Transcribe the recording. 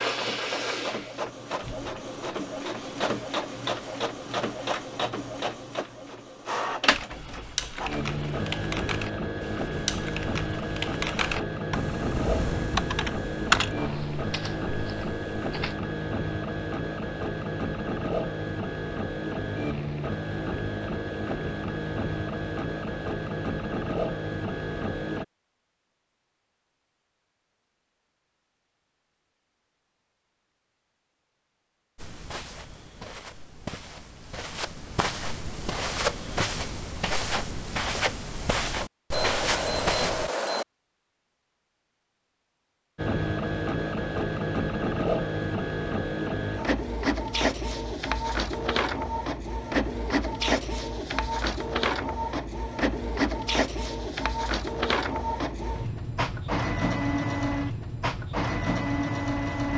(no speech)